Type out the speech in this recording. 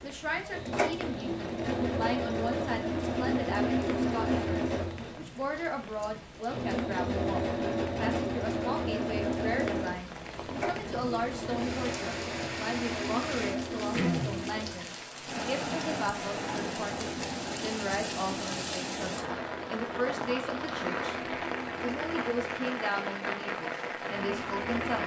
The shrines are fleeting beauty, lying on one side of the splendid avenues of Scottish firs, which border a broad, well kept gravel walk. Passing through a small gateway of rare design, you come into a large stone courtyard, lined with a long array of colossal stone lanterns, gifts of the vassals of the departed king, then rise also on the same summit. In the first days of the church, the Holy Ghost came down on believers, and they spoke in tongues